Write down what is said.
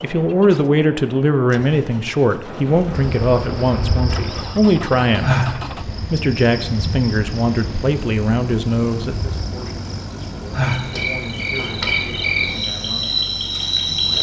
If you'll order the waiter to deliver him anything short, he won't drink it off at once, won't he? Only try him. Mr. Jackson's fingers wandered playfully around his nose at this portion of his discourse.